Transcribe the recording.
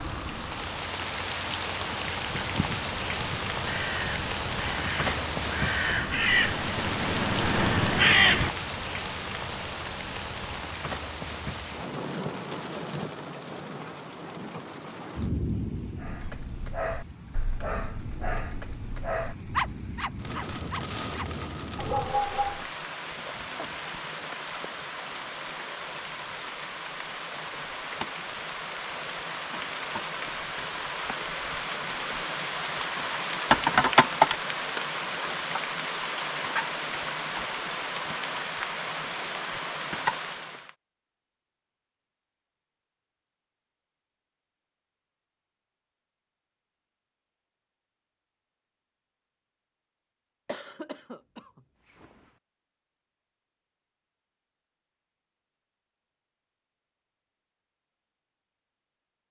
(no speech)